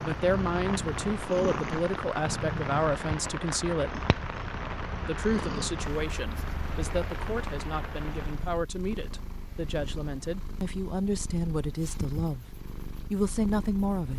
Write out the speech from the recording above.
but their minds were too full of the political aspect of our offense to conceal it. The truth of the situation is that the court has not been given power to meet it, the judge lamented. If you understand what it is to love, you will say nothing more of it.